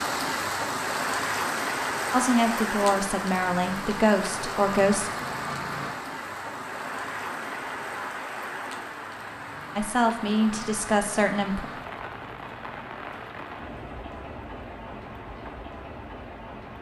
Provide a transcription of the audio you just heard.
"Crossing out the door," said merrily, "the ghost, or ghost." Myself, meaning to discuss certain